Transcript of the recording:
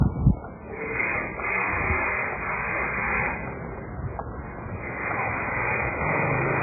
(no speech)